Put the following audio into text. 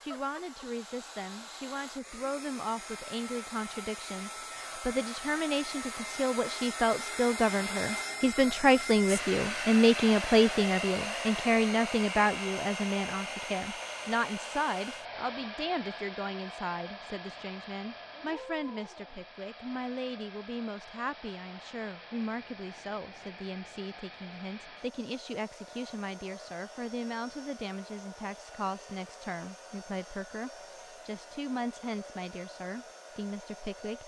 She wanted to resist them. She wanted to throw them off with angry contradictions. But the determination to conceal what she felt still governed her. He's been trifling with you, and making a plaything of you, and caring nothing about you as a man ought to care. Not inside? I'll be damned if you're going inside, said the strange man. My friend, Mr. Pickwick, my lady will be most happy, I am sure. Remarkably so, said the MC, taking the hint. They can issue execution, my dear sir, for the amount of the damages and tax costs next term, replied Perker. Just 2 months hence, my dear sir, said Mr. Pickwick.